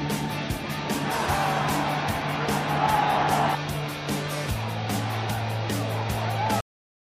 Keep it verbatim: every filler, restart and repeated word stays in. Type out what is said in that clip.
(no speech)